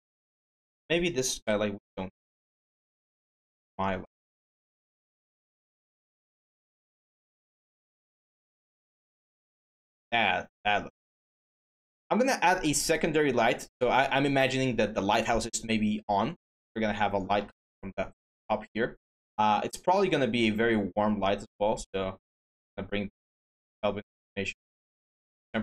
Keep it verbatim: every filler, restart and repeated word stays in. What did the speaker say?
Maybe this skylight we don't my life. Add, add. I'm gonna add a secondary light. So I, I'm imagining that the lighthouse is maybe on. We're gonna have a light from the top here. Uh, it's probably gonna be a very warm light as well. So I'm gonna bring Kelvin information.